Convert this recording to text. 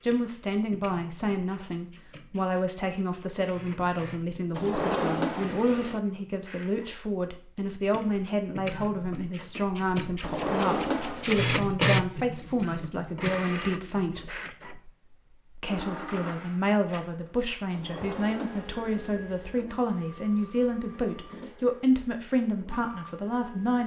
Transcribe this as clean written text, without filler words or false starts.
Jim was standing by, saying nothing, while I was taking off the saddles and bridles and letting the horses go, when all of a sudden he gives the lurch forward, and if the old man hadn't laid hold of him in his strong arms and propped him up, he'd have gone down face foremost like a girl in a dead faint. Cattle stealer, the mail robber, the bush ranger, whose name is notorious over the 3 colonies and New Zealand to boot, your intimate friend and partner for the last 9